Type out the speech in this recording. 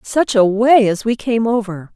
such a way as we came over.